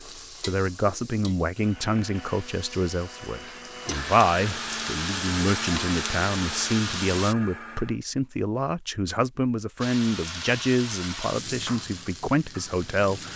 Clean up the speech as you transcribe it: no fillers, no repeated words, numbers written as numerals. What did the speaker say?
So they were gossiping and wagging tongues in Colchester as elsewhere. Vi, the leading merchant in the town, was seen to be alone with pretty Cynthia Larch, whose husband was a friend of judges and politicians who frequent his hotel,